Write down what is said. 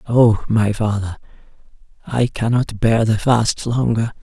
Oh, my father, I cannot bear the fast longer.